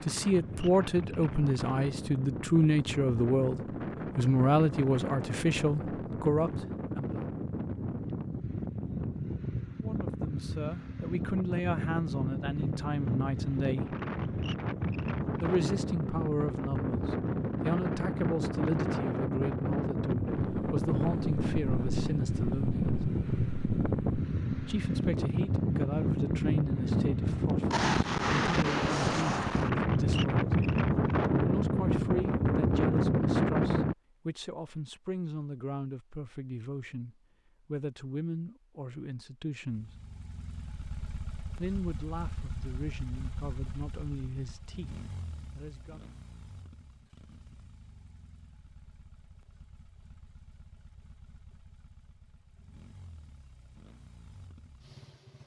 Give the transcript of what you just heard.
To see it thwarted opened his eyes to the true nature of the world, whose morality was artificial, corrupt, and blind. One of them, sir, that we couldn't lay our hands on at any time of night and day. The resisting power of numbers, the unattackable stolidity of a great multitude, was the haunting fear of a sinister loneliness. Chief Inspector Heat got out of the train in a state of thoughtfulness, disloyalty, but not quite free of that jealous mistrust which so often springs on the ground of perfect devotion, whether to women or to institutions. An inward laugh of derision covered not only his teeth, but his gums.